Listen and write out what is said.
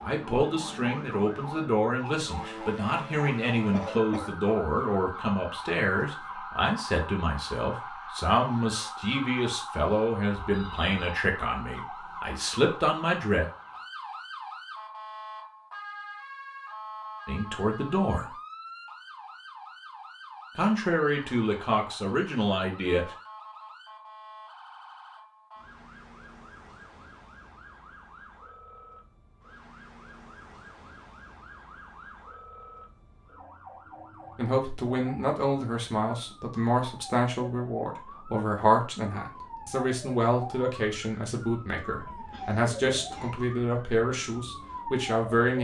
I pulled the string that opens the door and listened, but not hearing anyone close the door or come upstairs, I said to myself, "Some mischievous fellow has been playing a trick on me." I slipped on my dress toward the door. Contrary to Lecoq's original idea, and hoped to win not only her smiles, but the more substantial reward of her heart and hand. Has risen well to the occasion as a bootmaker, and has just completed a pair of shoes which are very